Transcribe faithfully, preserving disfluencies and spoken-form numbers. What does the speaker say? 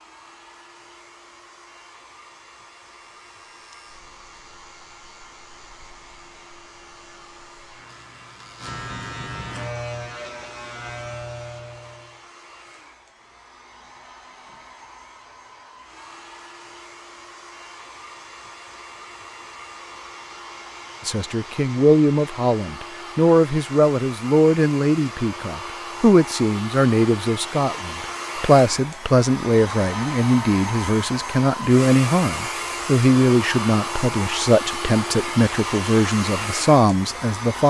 Ancestor King William of Holland, nor of his relatives Lord and Lady Peacock, who it seems are natives of Scotland. Placid, pleasant way of writing, and indeed his verses cannot do any harm, though he really should not publish such attempts at metrical versions of the Psalms as the following.